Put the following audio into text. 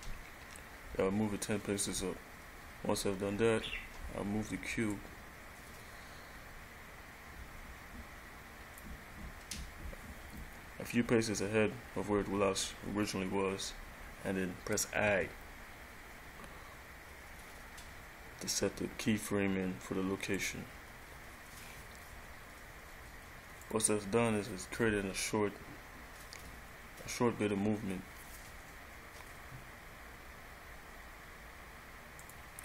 I'll move it 10 places up. Once I've done that, I'll move the cube a few places ahead of where it originally was, and then press I to set the keyframe in for the location. What that's done is it's created a short bit of movement.